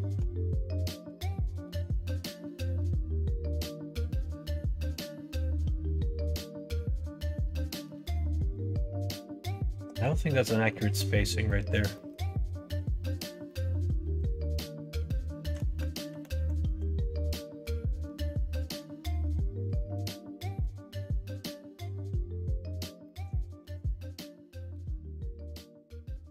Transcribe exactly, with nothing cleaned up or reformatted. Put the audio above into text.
I don't think that's an accurate spacing right there.